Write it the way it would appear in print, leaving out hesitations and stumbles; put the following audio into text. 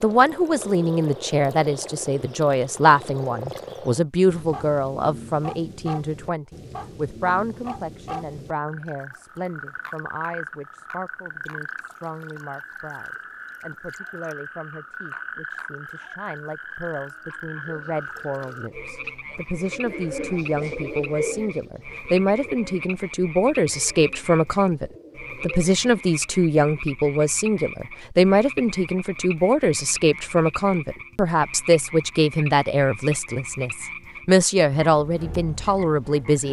The one who was leaning in the chair, that is to say, the joyous, laughing one, was a beautiful girl of from 18 to 20, with brown complexion and brown hair, splendid from eyes which sparkled beneath strongly marked brows, and particularly from her teeth, which seemed to shine like pearls between her red coral lips. The position of these two young people was singular. They might have been taken for two boarders escaped from a convent. The position of these two young people was singular. They might have been taken for two boarders escaped from a convent. Perhaps this which gave him that air of listlessness. Monsieur had already been tolerably busy